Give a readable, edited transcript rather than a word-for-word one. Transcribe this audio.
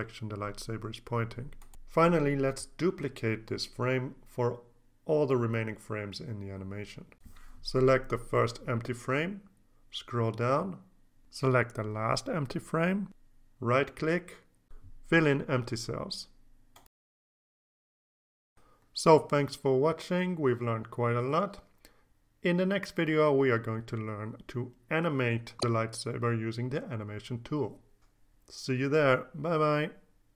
direction the lightsaber is pointing. Finally, let's duplicate this frame for all the remaining frames in the animation. Select the first empty frame, scroll down, select the last empty frame, right-click, fill in empty cells. So thanks for watching, we've learned quite a lot. In the next video we are going to learn to animate the lightsaber using the animation tool. See you there, bye bye!